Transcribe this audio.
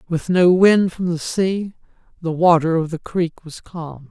With no wind from the sea, the water of the creek was calm.